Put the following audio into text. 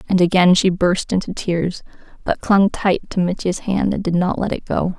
And again she burst into tears, but clung tight to Mitya's hand and did not let it go.